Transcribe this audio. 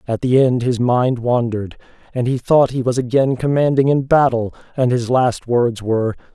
At the end his mind wandered, and he thought he was again commanding in battle, and his last words were,